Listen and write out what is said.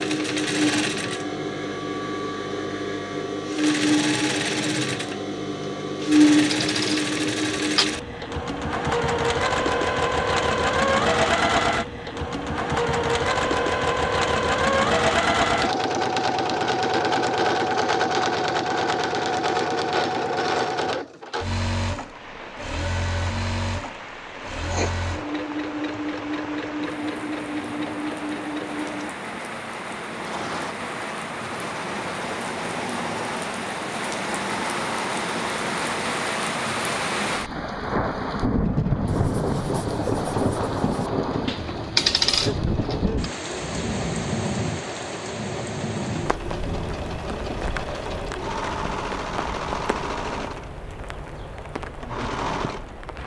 (no speech)